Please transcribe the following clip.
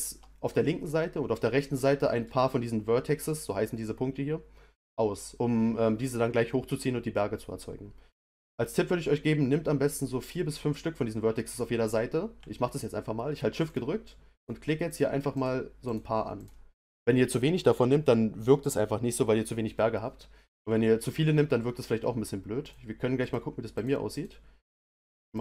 jetzt auf der linken Seite und auf der rechten Seite ein paar von diesen Vertexes, so heißen diese Punkte hier, aus, um diese dann gleich hochzuziehen und die Berge zu erzeugen. Als Tipp würde ich euch geben, nehmt am besten so 4 bis 5 Stück von diesen Vertexes auf jeder Seite. Ich mache das jetzt einfach mal. Ich halte Shift gedrückt und klicke jetzt hier einfach mal so ein paar an. Wenn ihr zu wenig davon nimmt, dann wirkt es einfach nicht so, weil ihr zu wenig Berge habt. Und wenn ihr zu viele nimmt, dann wirkt es vielleicht auch ein bisschen blöd. Wir können gleich mal gucken, wie das bei mir aussieht.